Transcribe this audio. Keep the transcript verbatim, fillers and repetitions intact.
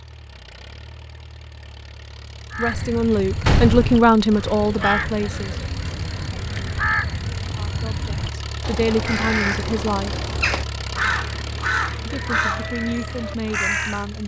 Resting on Luke and looking round him at all the bare places, past objects, the daily companions of his life. The differences between youth and maiden, man and